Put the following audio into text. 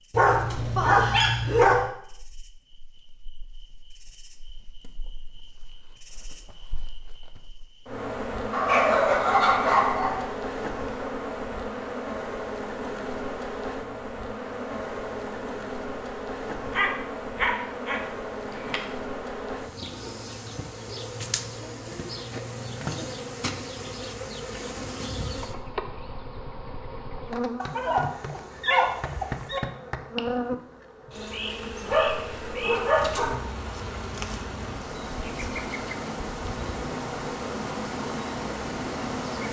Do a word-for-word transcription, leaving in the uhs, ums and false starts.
(no speech)